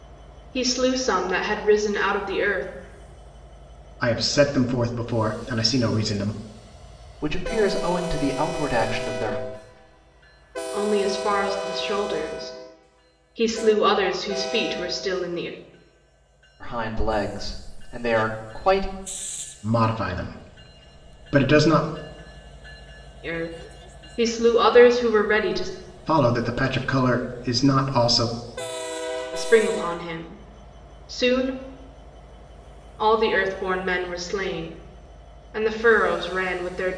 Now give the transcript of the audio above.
He slew some that had risen out of the earth. I have set them forth before, and I see no reason in them. Which appears owing to the outward action of their... Only as far as the shoulders. He slew others whose feet were still in the hind legs, and they are quite... Modify them. But it does not... He slew others who were ready to... Follow that the patch of color is not also... Spring upon him. Soon, all the earthborn men were slain, and the furrows ran with their